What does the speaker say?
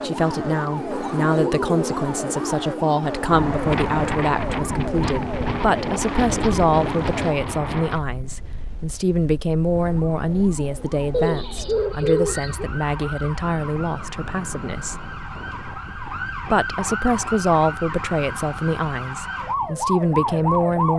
She felt it now that the consequences of such a fall had come before the outward act was completed. But a suppressed resolve would betray itself in the eyes, and Stephen became more and more uneasy as the day advanced, under the sense that Maggie had entirely lost her passiveness. But a suppressed resolve will betray itself in the eyes, and Stephen became more and more